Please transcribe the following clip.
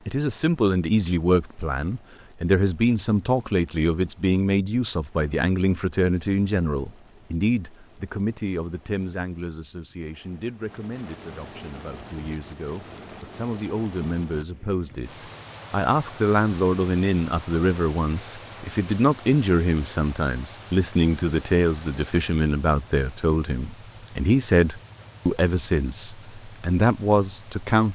It is a simple and easily worked plan, and there has been some talk lately of its being made use of by the angling fraternity in general. Indeed, the committee of the Thames Anglers Association did recommend its adoption about 2 years ago, but some of the older members opposed it. I asked the landlord of an inn up the river once if it did not injure him sometimes, listening to the tales that the fishermen about there told him. And he said, ever since, and that was to count